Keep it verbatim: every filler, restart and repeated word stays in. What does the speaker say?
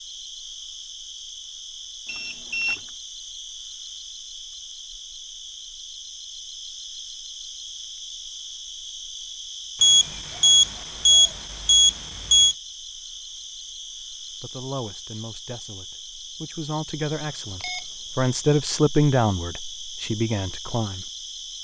But the lowest and most desolate, which was altogether excellent, for instead of slipping downward, she began to climb.